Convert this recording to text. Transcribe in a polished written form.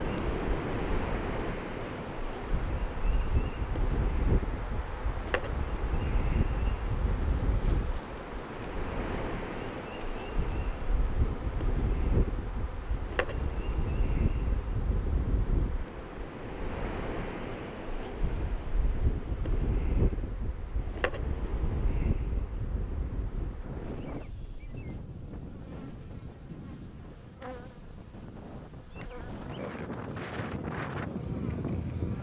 (no speech)